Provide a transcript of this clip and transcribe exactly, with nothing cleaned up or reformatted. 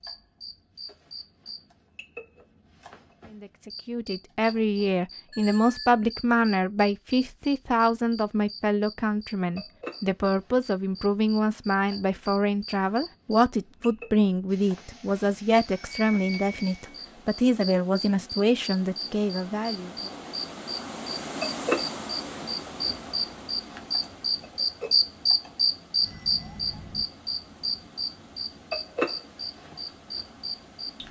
And executed every year in the most public manner by fifty thousand of my fellow countrymen, the purpose of improving one's mind by foreign travel? What it would bring with it was as yet extremely indefinite, but Isabel was in a situation that gave a value.